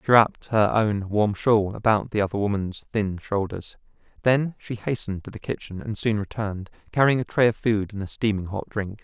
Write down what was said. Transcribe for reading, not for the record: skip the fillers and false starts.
She wrapped her own warm shawl about the other woman's thin shoulders. Then she hastened to the kitchen and soon returned, carrying a tray of food and a steaming hot drink.